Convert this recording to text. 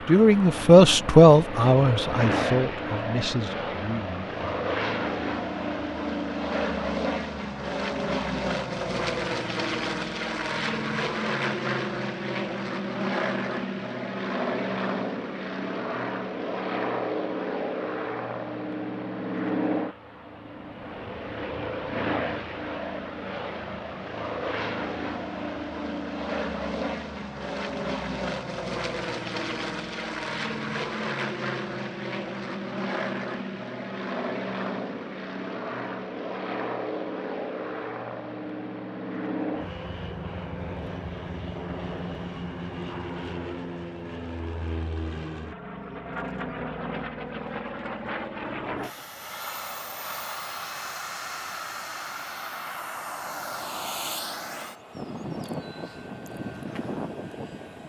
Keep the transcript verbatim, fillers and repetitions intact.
During the first twelve hours I thought of Missus Moon.